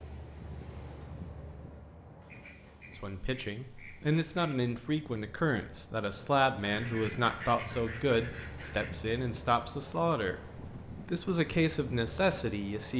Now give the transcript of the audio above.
When pitching, and it's not an infrequent occurrence that a slab man who is not thought so good steps in and stops the slaughter. This was a case of necessity, you see.